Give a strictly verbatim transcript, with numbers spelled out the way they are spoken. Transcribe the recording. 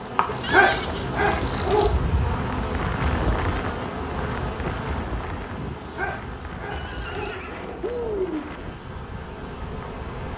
(no speech)